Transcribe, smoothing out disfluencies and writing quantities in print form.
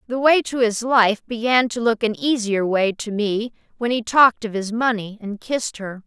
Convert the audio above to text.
The way to his life began to look an easier way to me when he talked of his money and kissed her.